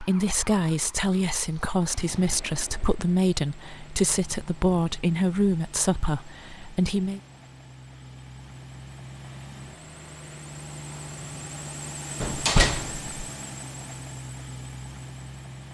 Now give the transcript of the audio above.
In this guise Taliesin caused his mistress to put the maiden to sit at the board in her room at supper, and he made